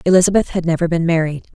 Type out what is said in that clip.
Elizabeth had never been married.